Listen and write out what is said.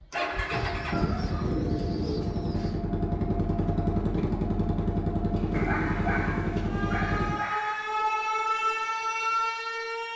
(no speech)